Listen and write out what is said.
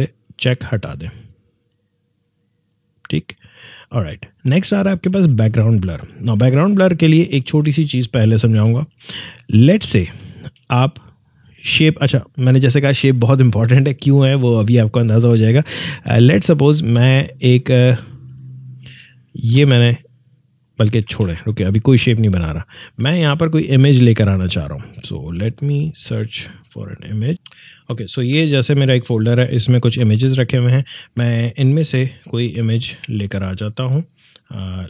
Check हटा दें, ठीक। ऑलराइट, नेक्स्ट आ रहा है आपके पास background blur. Now background blur के लिए एक छोटी सी चीज़ पहले समझाऊंगा। लेट्स से आप शेप, अच्छा मैंने जैसे कहा शेप बहुत इंपॉर्टेंट है, क्यों है वो अभी आपको अंदाज़ा हो जाएगा। लेट्स सपोज मैं एक ये मैंने बल्कि छोड़े, रुके अभी कोई शेप नहीं बना रहा, मैं यहाँ पर कोई इमेज लेकर आना चाह रहा हूँ। So let me search for an image. Okay, सो ये जैसे मेरा एक फ़ोल्डर है, इसमें कुछ इमेजेस रखे हुए हैं, मैं इनमें से कोई इमेज लेकर आ जाता हूँ।